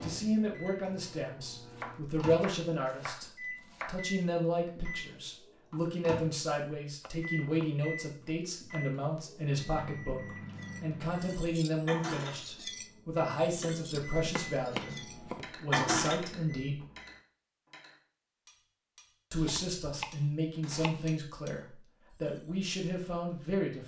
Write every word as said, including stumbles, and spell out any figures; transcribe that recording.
to see him at work on the steps with the relish of an artist, touching them like pictures, looking at them sideways, taking weighty notes of dates and amounts in his pocketbook, and contemplating them when finished, with a high sense of their precious value, was a sight indeed. To assist us in making some things clear that we should have found very difficult